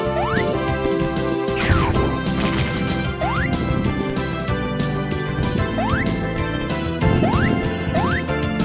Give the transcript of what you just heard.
(no speech)